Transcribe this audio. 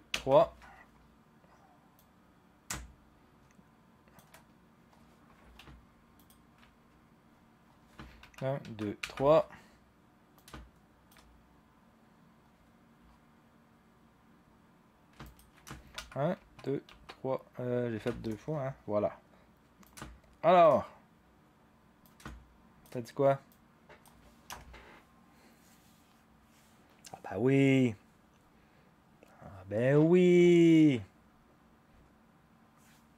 3. Un, 2, 3. Un, 2, 3. J'ai fait 2 fois, hein. Voilà. Alors, t'as dit quoi? Ah ben oui. Ah ben oui.